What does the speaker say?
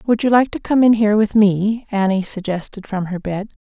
"Would you like to come in here with me?" Annie suggested from her bed.